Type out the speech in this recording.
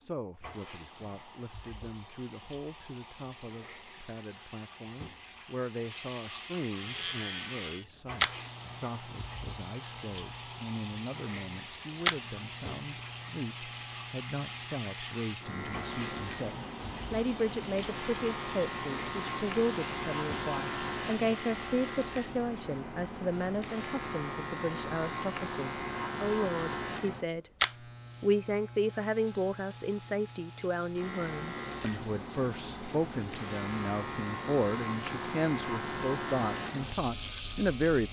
So, Flippity-Flop lifted them through the hole to the top of the padded platform, where they saw a spring, and they sighed softly, his eyes closed, and in another moment he would have been sound asleep had not Scollops raised him to his feet and said, Lady Bridget made the prettiest curtsy, which bewildered the Premier's wife, and gave her food for speculation as to the manners and customs of the British aristocracy. "O Lord," he said, "we thank thee for having brought us in safety to our new home." And who had first spoken to them now came forward and shook hands with both Dot and Tot in a very